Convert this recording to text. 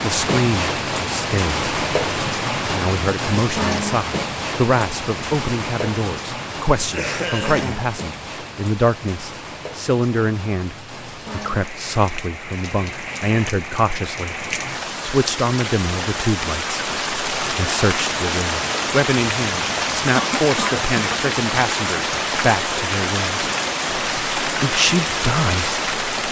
The scream stayed. Now we heard a commotion inside, the rasp of opening cabin doors, questions from frightened passengers. In the darkness, cylinder in hand, we crept softly from the bunk. I entered cautiously, switched on the dimmer of the tube lights, and searched the room. Weapon in hand, Snap forced the panic-stricken passengers back to their rooms. If she dies,